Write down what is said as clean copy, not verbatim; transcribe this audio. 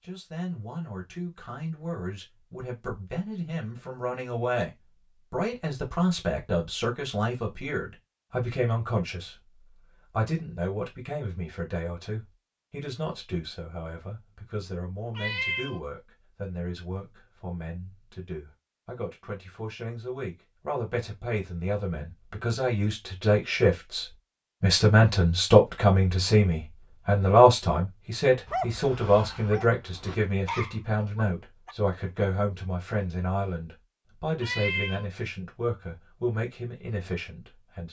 Just then one or two kind words would have prevented him from running away. Bright as the prospect of circus life appeared, I became unconscious. I didn't know what became of me for a day or two. He does not do so, however, because there are more men to do work than there is work for men to do. I got 24 shillings a week, rather better pay than the other men, because I used to take shifts. Mr. Manton stopped coming to see me, and the last time he said he thought of asking the directors to give me a £50 note so I could go home to my friends in Ireland. By disabling an efficient worker will make him inefficient, and